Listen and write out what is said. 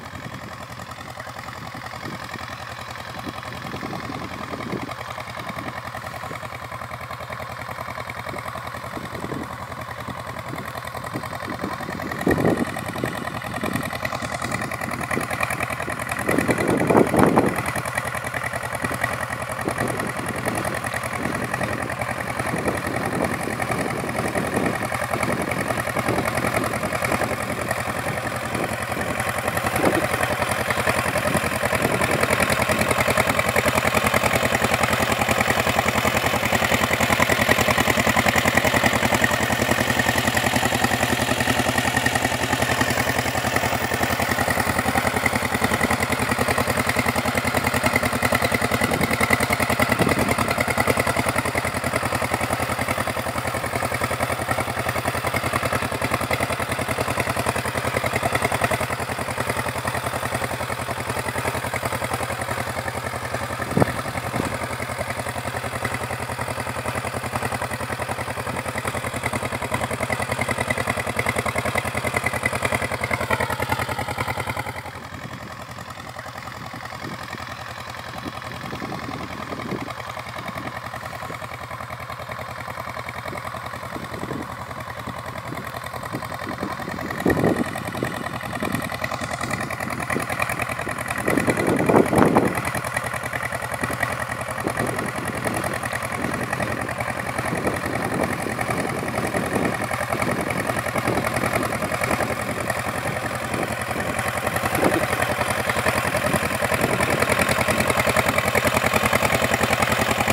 (no speech)